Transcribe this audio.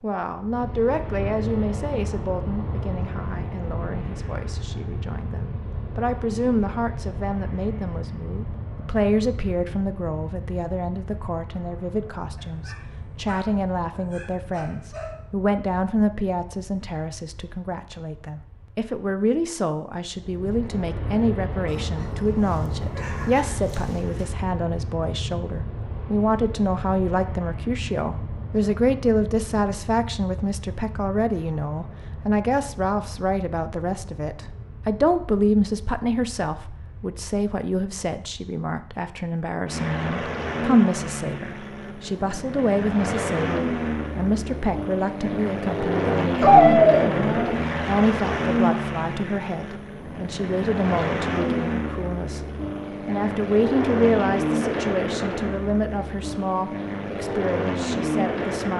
Well, not directly, as you may say, said Bolton, beginning high and lowering his voice as she rejoined them. But I presume the hearts of them that made them was moved. The players appeared from the grove at the other end of the court in their vivid costumes, chatting and laughing with their friends, who went down from the piazzas and terraces to congratulate them. If it were really so, I should be willing to make any reparation to acknowledge it. Yes, said Putney, with his hand on his boy's shoulder. We wanted to know how you liked the Mercutio. There's a great deal of dissatisfaction with Mr. Peck already, you know, and I guess Ralph's right about the rest of it. I don't believe Mrs. Putney herself would say what you have said, she remarked, after an embarrassing moment. Come, Mrs. Savor. She bustled away with Mrs. Savor, and Mr. Peck reluctantly accompanied Annie. Annie felt the blood fly to her head, and she waited a moment to regain her coolness. And after waiting to realize the situation to the limit of her small experience, she said with a smile,